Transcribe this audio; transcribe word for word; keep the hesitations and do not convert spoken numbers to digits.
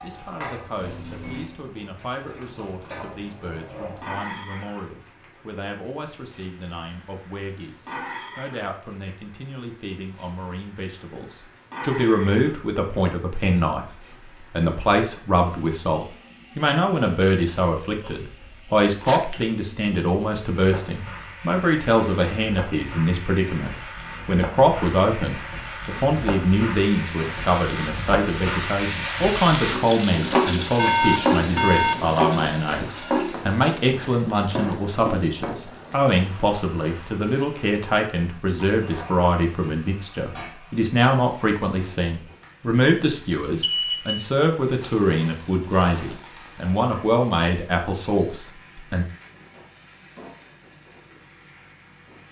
This part of the coast appears to have been a favourite resort of these birds from time immemorial, where they have always received the name of weregeese, no doubt from their continually feeding on marine vegetables. Should be removed with the point of a penknife, and the place rubbed with salt. You may know when a bird is so afflicted by his crop being distended almost to bursting. Mowbray tells of a hen of his in this predicament. When the crop was opened, a quantity of new beans were discovered in a state of vegetation. All kinds of cold meat and solid fish may be dressed a la mayonnaise, and make excellent luncheon or supper dishes, owing, possibly, to the little care taken to preserve this variety from admixture. It is now not frequently seen. Remove the skewers, and serve with a tureen of good gravy, and one of well-made apple sauce, and